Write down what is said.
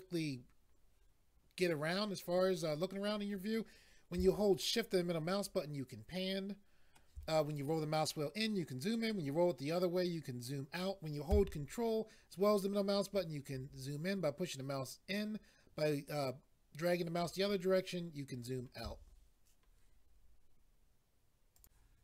get around as far as looking around in your view. When you hold shift and the middle mouse button, you can pan. When you roll the mouse wheel in, you can zoom in. When you roll it the other way, you can zoom out. When you hold control as well as the middle mouse button, you can zoom in by pushing the mouse in. By dragging the mouse the other direction, you can zoom out.